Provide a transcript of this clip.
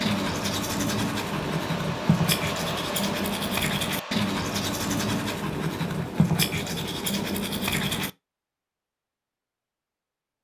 (no speech)